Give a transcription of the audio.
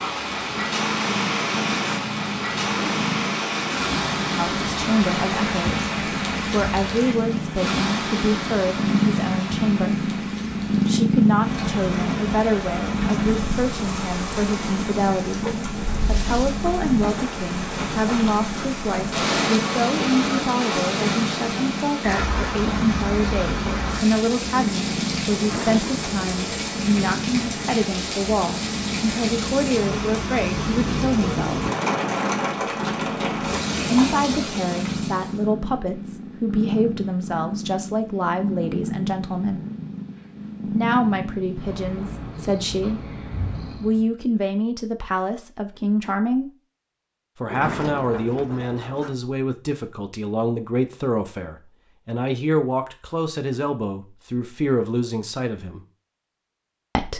Heart's chamber of echoes, where every word spoken could be heard in his own chamber. She could not have chosen a better way of reproaching him for his infidelity. A powerful and wealthy king, having lost his wife, was so infallible that he shut himself up for 8 entire days in a little cabinet, where he spent his time in knocking his head against the wall, until the courtiers were afraid he would kill himself. Inside the carriage sat little puppets, who behaved themselves just like live ladies and gentlemen. "Now, my pretty pigeons," said she, "will you convey me to the palace of King Charming?" For half an hour the old man held his way with difficulty along the great thoroughfare, and I here walked close at his elbow through fear of losing sight of him.